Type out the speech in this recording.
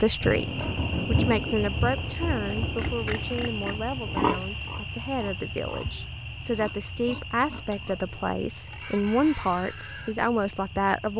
the street, which makes an abrupt turn before reaching the more level ground at the head of the village, so that the steep aspect of the place in one part is almost like that of